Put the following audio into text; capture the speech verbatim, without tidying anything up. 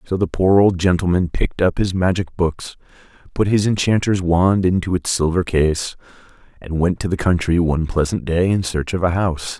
So the poor old gentleman picked up his magic books, put his enchanter's wand into its silver case, and went to the country one pleasant day in search of a house.